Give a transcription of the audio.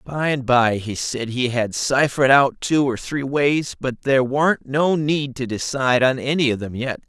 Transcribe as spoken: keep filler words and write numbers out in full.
By and by, he said he had ciphered out two or three ways, but there weren't no need to decide on any of them yet.